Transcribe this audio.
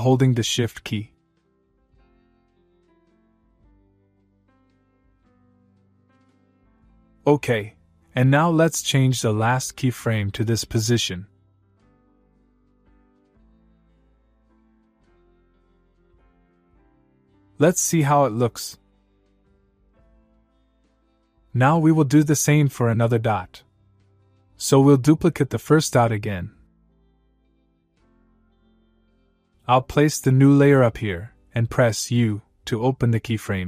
holding the shift key. OK, and now let's change the last keyframe to this position. Let's see how it looks. Now we will do the same for another dot. So we'll duplicate the first dot again. I'll place the new layer up here, and press U to open the keyframe.